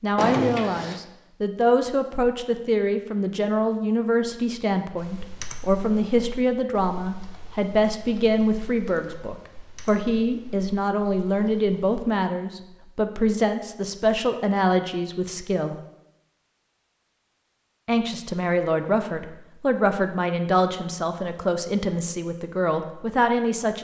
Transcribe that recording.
Now I realise that those who approach the theory from the general University standpoint, or from the history of the drama, had best begin with Freeburg's book, for he is not only learned in both matters, but presents the special analogies with skill. Anxious to marry Lord Rufford might indulge himself in a close intimacy with the girl without any such